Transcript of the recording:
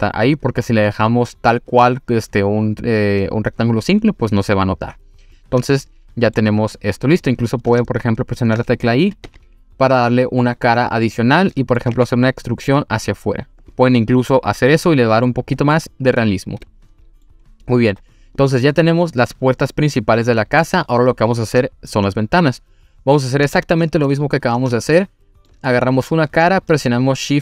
nota ahí, porque si le dejamos tal cual un rectángulo simple, pues no se va a notar. Entonces ya tenemos esto listo. Incluso pueden, por ejemplo, presionar la tecla I para darle una cara adicional y, por ejemplo, hacer una extrusión hacia afuera. Pueden incluso hacer eso y le dar un poquito más de realismo. Muy bien, entonces ya tenemos las puertas principales de la casa. Ahora lo que vamos a hacer son las ventanas. Vamos a hacer exactamente lo mismo que acabamos de hacer. Agarramos una cara, presionamos Shift